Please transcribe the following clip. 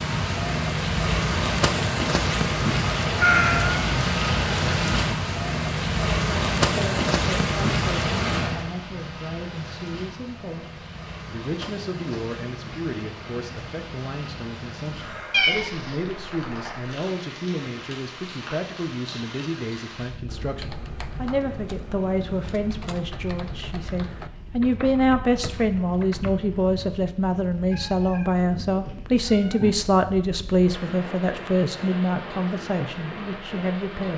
The richness of the ore and its purity, of course, affect the limestone consumption. Edison's native shrewdness and knowledge of human nature was put to practical use in the busy days of plant construction. I never forget the ways we're friends, boys, George, she said. And you've been our best friend while these naughty boys have left Mother and me so long by ourselves. He seemed to be slightly displeased with her for that first midnight conversation which she had with her.